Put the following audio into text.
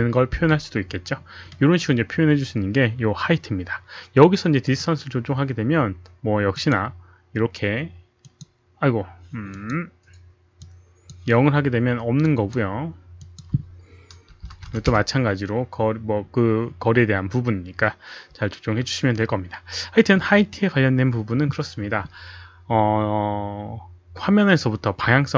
걸 표현할 수도 있겠죠. 이런 식으로 이제 표현해 줄 수 있는 게 이 하이트입니다. 여기서 이제 디스턴스를 조정하게 되면 뭐 역시나 이렇게 0을 하게 되면 없는 거고요. 이것도 마찬가지로 그 거리에 대한 부분이니까 잘 조정해 주시면 될 겁니다. 하여튼 하이트에 관련된 부분은 그렇습니다. 화면에서부터 방향성